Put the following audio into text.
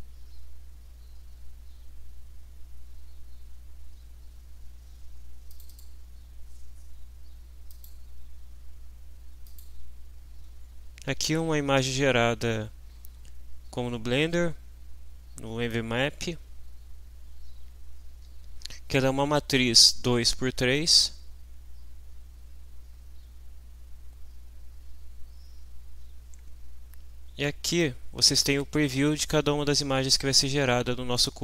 Aqui uma imagem gerada como no Blender, no EnvMap, que ela é uma matriz 2×3. E aqui vocês têm o preview de cada uma das imagens que vai ser gerada no nosso curso.